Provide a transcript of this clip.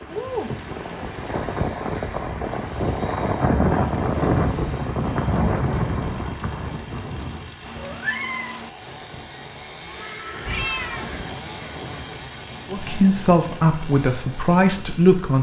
Woo! Woke himself up with a surprised look on